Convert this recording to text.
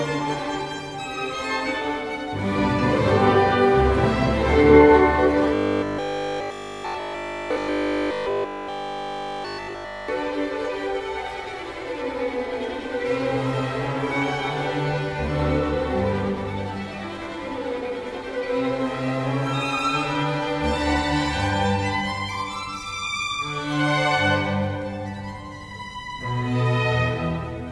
(no speech)